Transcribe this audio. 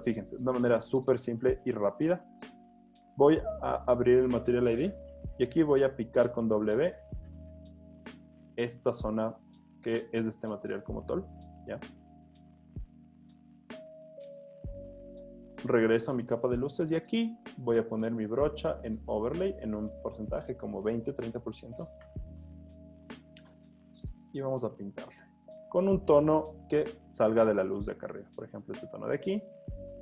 Fíjense, de una manera súper simple y rápida. Voy a abrir el Material ID y aquí voy a picar con W esta zona que es de este material como tal, ¿ya? Regreso a mi capa de luces y aquí voy a poner mi brocha en overlay en un porcentaje como 20-30% y vamos a pintarle con un tono que salga de la luz de acá arriba, por ejemplo este tono de aquí.